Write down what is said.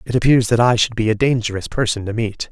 It appears that I should be a dangerous person to meet.